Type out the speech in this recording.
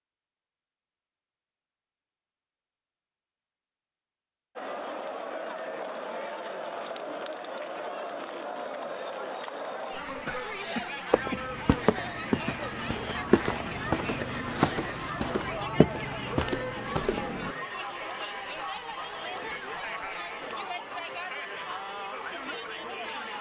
(no speech)